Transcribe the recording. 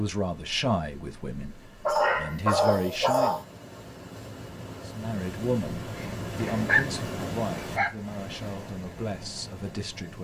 was rather shy with women, and his very shyness. This married woman, the unprincipled wife of the Maréchal de Noblesse of a district